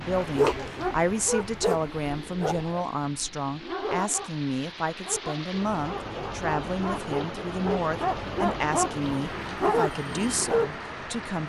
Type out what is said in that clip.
building, I received a telegram from General Armstrong asking me if I could spend a month traveling with him through the North and asking me if I could do so to come